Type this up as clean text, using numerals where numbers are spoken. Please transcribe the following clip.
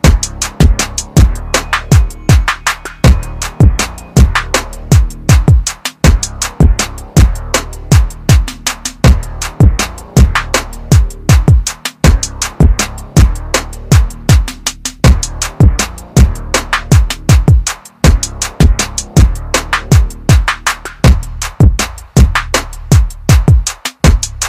(no speech)